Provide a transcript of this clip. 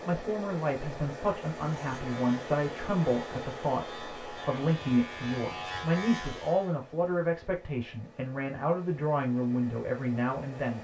My former life has been such an unhappy one that I tremble at the thought of linking it to yours." My niece was all in a flutter of expectation, and ran out of the drawing room window every now and then.